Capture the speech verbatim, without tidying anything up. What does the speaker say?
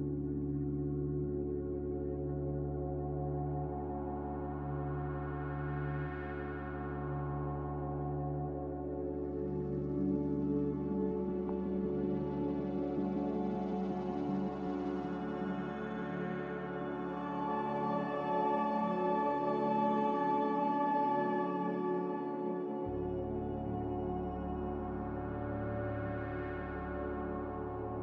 (no speech)